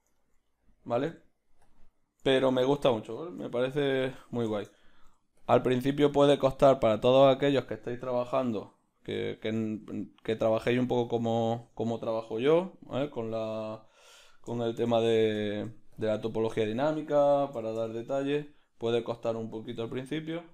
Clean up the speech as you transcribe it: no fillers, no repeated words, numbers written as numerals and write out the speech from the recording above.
¿vale? Pero me gusta mucho, ¿vale? Me parece muy guay. Al principio puede costar para todos aquellos que estáis trabajando, que trabajéis un poco como trabajo yo, ¿vale? Con el tema de la topología dinámica, para dar detalles, puede costar un poquito al principio,